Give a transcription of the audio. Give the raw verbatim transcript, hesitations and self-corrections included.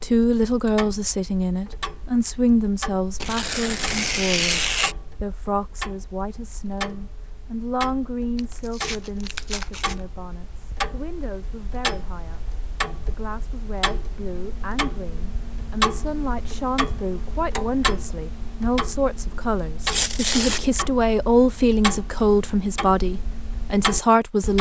Two little girls are sitting in it and swing themselves backwards and forwards. Their frocks are as white as snow, and long green silk ribbons flutter from their bonnets. The windows were very high up. The glass was red, blue, and green, and the sunlight shone through quite wondrously in all sorts of colours. For she had kissed away all feelings of cold from his body, and his heart was alive